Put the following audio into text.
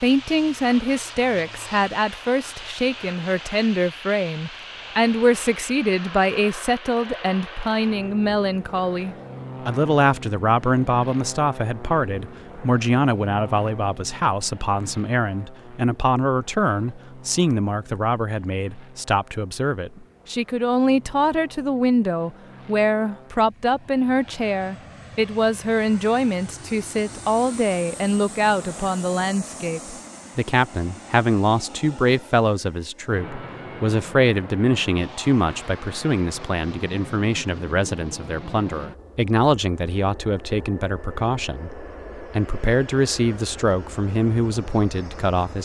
Faintings and hysterics had at first shaken her tender frame, and were succeeded by a settled and pining melancholy. A little after the robber and Baba Mustapha had parted, Morgiana went out of Ali Baba's house upon some errand, and upon her return, seeing the mark the robber had made, stopped to observe it. She could only totter to the window, where, propped up in her chair, it was her enjoyment to sit all day and look out upon the landscape. The captain, having lost 2 brave fellows of his troop, was afraid of diminishing it too much by pursuing this plan to get information of the residence of their plunderer, acknowledging that he ought to have taken better precaution, and prepared to receive the stroke from him who was appointed to cut off his